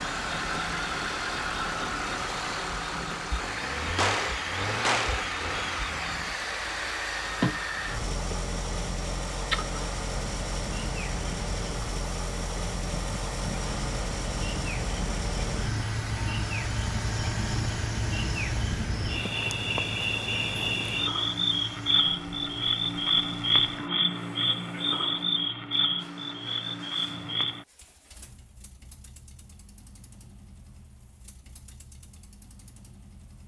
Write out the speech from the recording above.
(no speech)